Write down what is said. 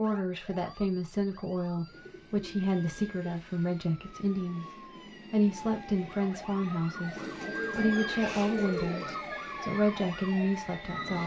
orders for that famous Seneca oil, which he had the secret of from Red Jacket's Indians, and he slept in friends' farmhouses, but he would shut all the windows, so Red Jacket and me slept outside.